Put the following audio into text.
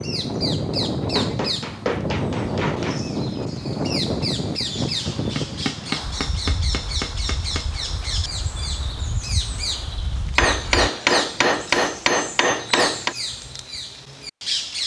(no speech)